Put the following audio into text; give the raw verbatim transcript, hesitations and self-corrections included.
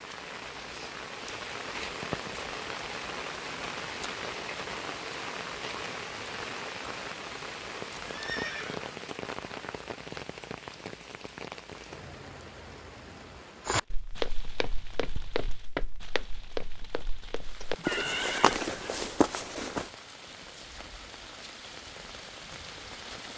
(no speech)